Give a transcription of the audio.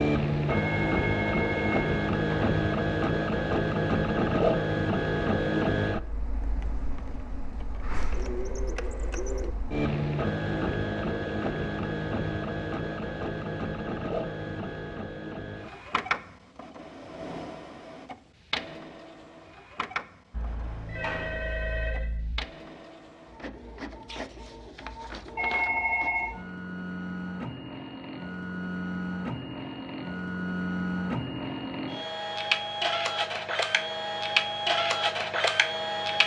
(no speech)